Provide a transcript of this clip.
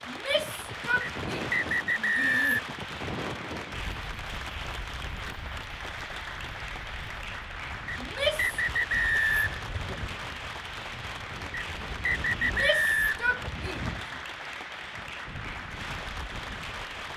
(no speech)